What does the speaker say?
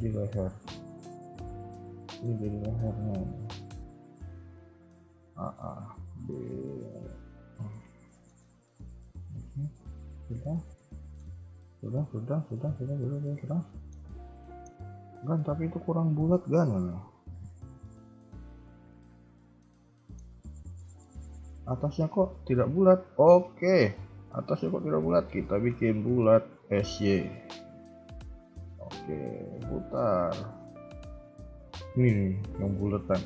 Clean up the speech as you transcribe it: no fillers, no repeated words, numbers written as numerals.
di leher, ini di lehernya. Sudah. Gan, tapi itu kurang bulat, Gan. Atasnya kok tidak bulat. Oke, atasnya kok tidak bulat, kita bikin bulat SY. Oke, putar. Ini yang bulatan.